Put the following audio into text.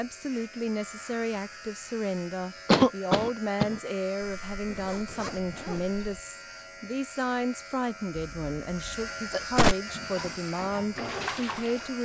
absolutely necessary act of surrender, the old man's air of having done something tremendous. These signs frightened Edwin, and shook his courage, for the demand, compared to